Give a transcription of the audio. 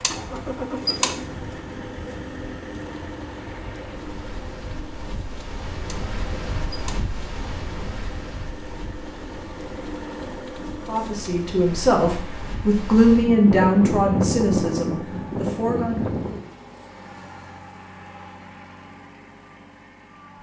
Prophecy to himself, with gloomy and downtrodden cynicism, the foregone